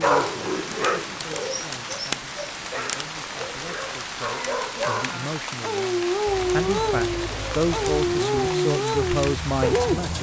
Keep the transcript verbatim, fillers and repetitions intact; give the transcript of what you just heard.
And in fact, those authors who have sought to oppose my